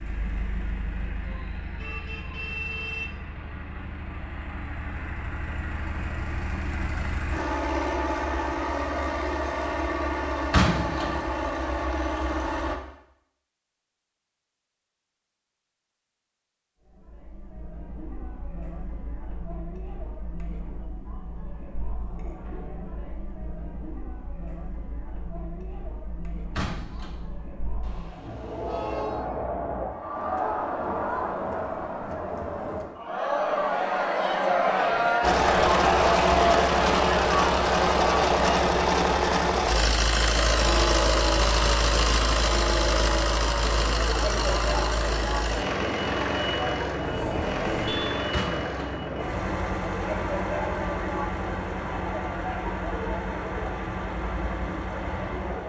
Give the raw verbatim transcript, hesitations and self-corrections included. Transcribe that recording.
(no speech)